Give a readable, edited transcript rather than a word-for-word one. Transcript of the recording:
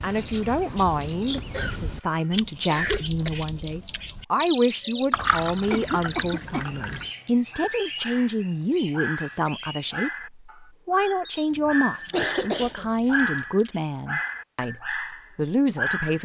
And if you don't mind," said Simon to Jack and Nina one day, "I wish you would call me Uncle Simon. Instead of changing you into some other shape, why not change your master into a kind and good man? The loser to pay for